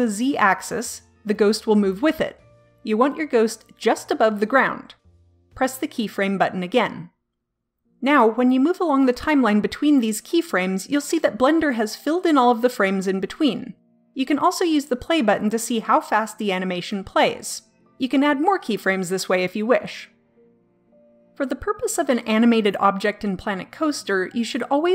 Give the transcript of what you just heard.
the Z-axis, the ghost will move with it. You want your ghost just above the ground. Press the keyframe button again. Now, when you move along the timeline between these keyframes, you'll see that Blender has filled in all of the frames in between. You can also use the play button to see how fast the animation plays. You can add more keyframes this way if you wish. For the purpose of an animated object in Planet Coaster, you should always